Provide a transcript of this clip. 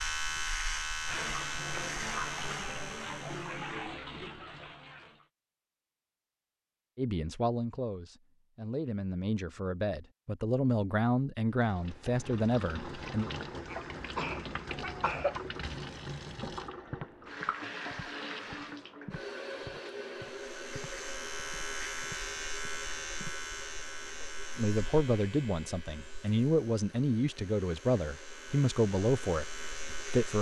Fabian swallowing clothes, and laid him in the manger for a bed. But the little mill ground and ground faster than ever, and the poor brother did want something, and he knew it wasn't any use to go to his brother. He must go below for it, fit for